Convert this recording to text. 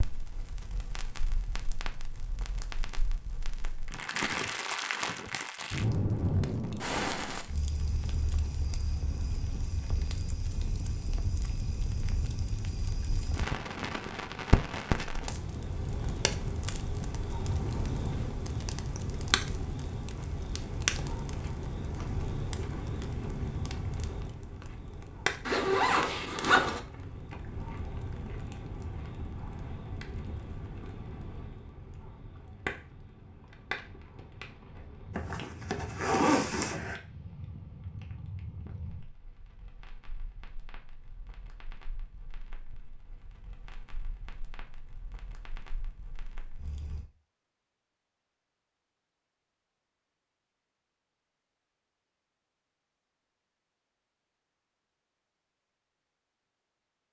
(no speech)